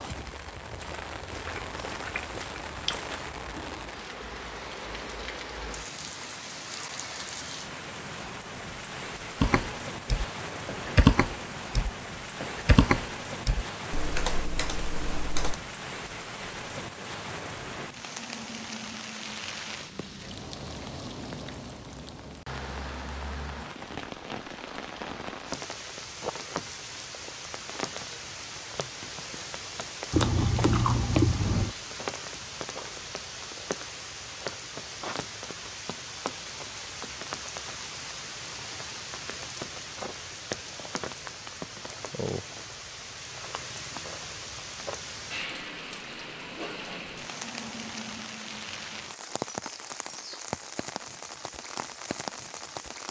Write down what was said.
(no speech)